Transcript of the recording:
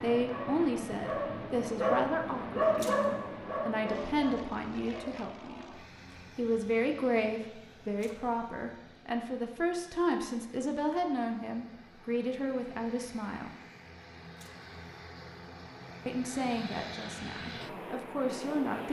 They only said, "This is rather awkward, and I depend upon you to help me." He was very grave, very proper, and for the first time since Isabel had known him, greeted her without a smile. Right in saying that just now. Of course, you're not